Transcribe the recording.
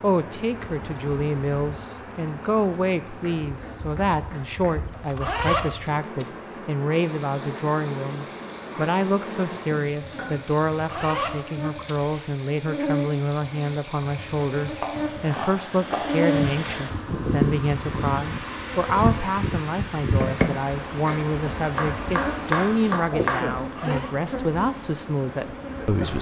Oh, take her to Julia Mills, and go away, please. So that, in short, I was quite distracted, and raved about the drawing-room. But I looked so serious that Dora left off shaking her curls and laid her trembling little hand upon my shoulder, and first looked scared and anxious, then began to cry. "For our path in life, my Dora," said I, warming with the subject, "is stony and rugged now, and it rests with us to smooth it."